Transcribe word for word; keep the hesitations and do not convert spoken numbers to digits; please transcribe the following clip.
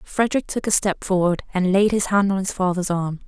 Frederick took a step forward and laid his hand on his father's arm.